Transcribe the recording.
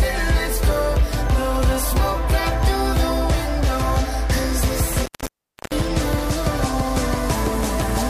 (no speech)